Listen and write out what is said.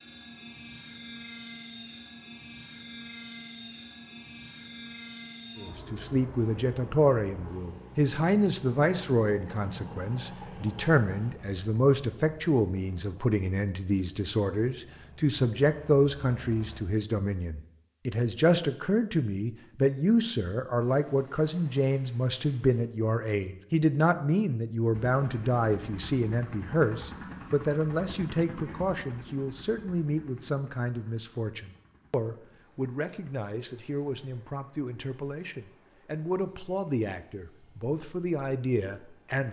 To sleep with a jettatore in the room. His Highness the Viceroy, in consequence, determined, as the most effectual means of putting an end to these disorders, to subject those countries to his dominion. It has just occurred to me that you, sir, are like what Cousin James must have been at your age. He did not mean that you are bound to die if you see an empty hearse, but that unless you take precautions you will certainly meet with some kind of misfortune. Or would recognize that here was an impromptu interpolation, and would applaud the actor, both for the idea and